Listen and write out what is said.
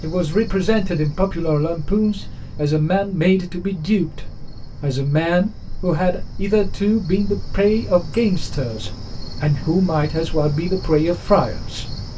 It was represented in popular lampoons as a man made to be duped, as a man who had hitherto been the prey of gamesters, and who might as well be the prey of friars.